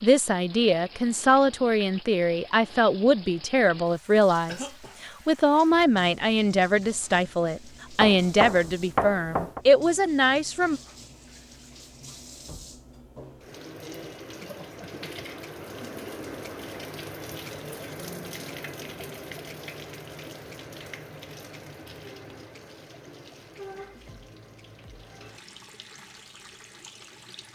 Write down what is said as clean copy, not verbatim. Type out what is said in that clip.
This idea, consolatory in theory, I felt would be terrible if realized. With all my might, I endeavored to stifle it. I endeavored to be firm. It was a nice